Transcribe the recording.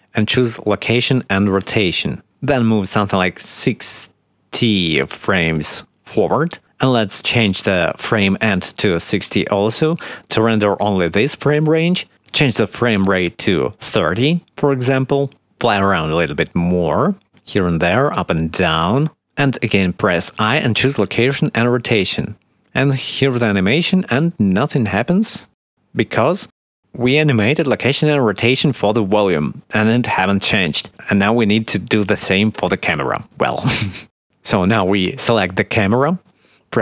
and choose location and rotation. Then move something like 60 frames forward. And let's change the frame end to 60 also to render only this frame range. Change the frame rate to 30, for example. Fly around a little bit more, here and there, up and down. And again press I and choose location and rotation. And here the animation, and nothing happens because we animated location and rotation for the volume and it haven't changed. And now we need to do the same for the camera. Well, so now we select the camera,